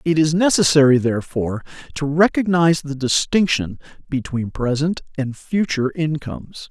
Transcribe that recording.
It is necessary, therefore, to recognize the distinction between present and future incomes.